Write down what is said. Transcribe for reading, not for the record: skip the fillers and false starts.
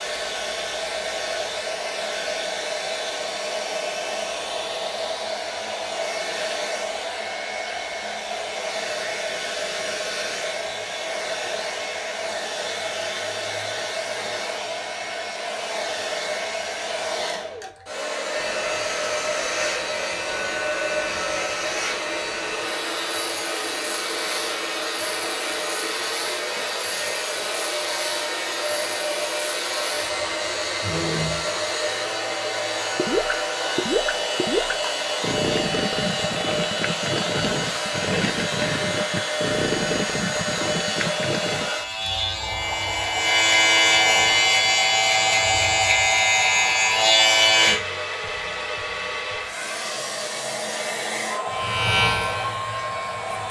(no speech)